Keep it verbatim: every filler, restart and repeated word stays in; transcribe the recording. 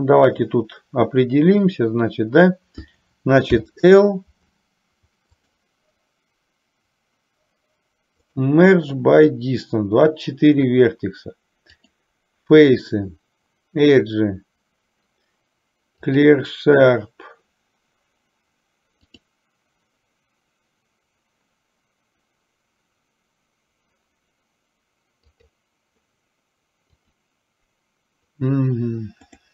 Давайте тут определимся, значит, да, значит, L merge by distance, двадцать четыре вертекса, face, edge, clear sharp, угу.